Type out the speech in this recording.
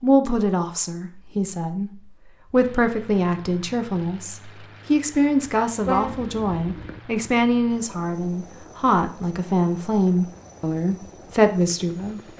"We'll put it off, sir," he said, with perfectly acted cheerfulness. He experienced gusts of awful joy, expanding in his heart and hot like a fan flame. "Fête Westruga,"